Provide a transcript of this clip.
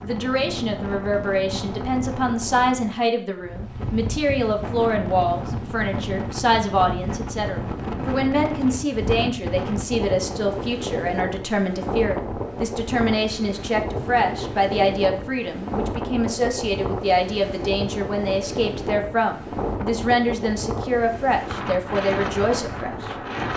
The duration of the reverberation depends upon the size and height of the room, material of floor and walls, furniture, size of audience, etc. For when men conceive a danger they conceive it as still future and are determined to fear it. This determination is checked afresh by the idea of freedom, which became associated with the idea of the danger when they escaped therefrom. This renders them secure afresh, therefore they rejoice afresh.